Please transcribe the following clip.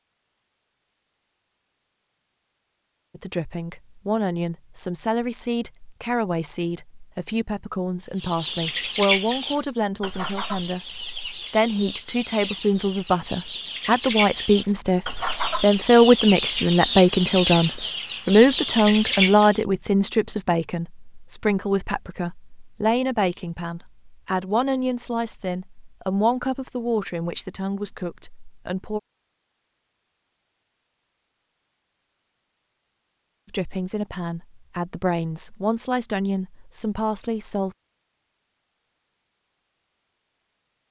With the dripping, 1 onion, some celery seed, caraway seed, a few peppercorns and parsley. Boil 1 quart of lentils until tender. Then heat 2 tablespoonfuls of butter. Add the whites beaten stiff. Then fill with the mixture and let bake until done. Remove the tongue and lard it with thin strips of bacon. Sprinkle with paprika. Lay in a baking pan. Add 1 onion sliced thin and 1 cup of the water in which the tongue was cooked and pour drippings in a pan. Add the brains, 1 sliced onion, some parsley, salt,